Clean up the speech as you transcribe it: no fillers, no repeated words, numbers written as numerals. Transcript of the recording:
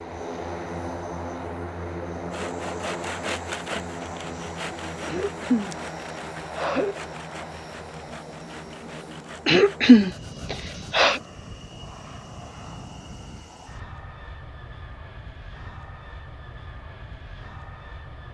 (no speech)